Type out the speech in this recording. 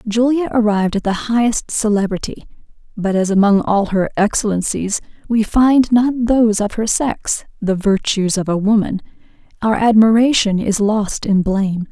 Julia arrived at the highest celebrity, but as among all her excellencies we find not those of her sex, the virtues of a woman, our admiration is lost in blame.